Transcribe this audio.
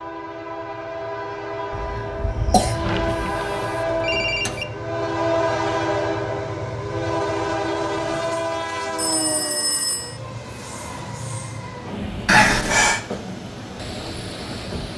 (no speech)